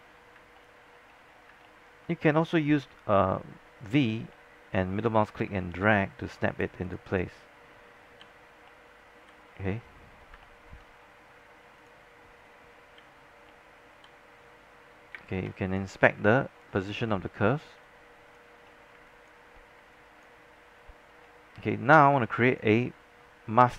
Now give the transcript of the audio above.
You can also use V and middle mouse click and drag to snap it into place. Okay. Okay, you can inspect the position of the curves. Okay, now I want to create a mask